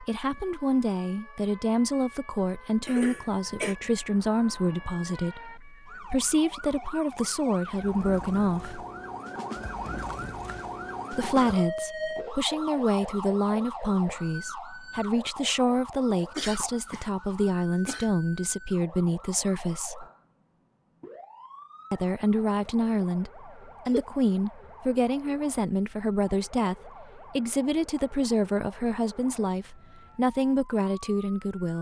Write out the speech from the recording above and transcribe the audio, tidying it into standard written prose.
It happened one day that a damsel of the court, entering the closet where Tristram's arms were deposited, perceived that a part of the sword had been broken off. The Flatheads, pushing their way through the line of palm trees, had reached the shore of the lake just as the top of the island's dome disappeared beneath the surface. Together and arrived in Ireland, and the Queen, forgetting her resentment for her brother's death, exhibited to the preserver of her husband's life nothing but gratitude and goodwill.